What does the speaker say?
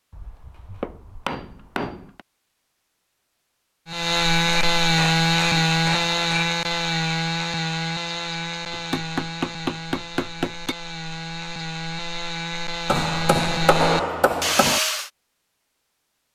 (no speech)